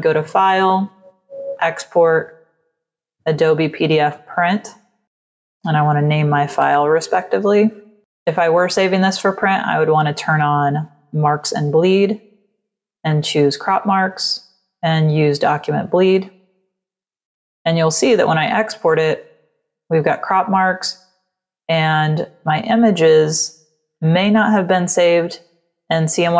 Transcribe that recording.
Go to File, Export, Adobe PDF Print, and I want to name my file respectively. If I were saving this for print, I would want to turn on Marks and Bleed and choose Crop Marks and use Document Bleed. And you'll see that when I export it, we've got crop marks and my images may not have been saved in CMYK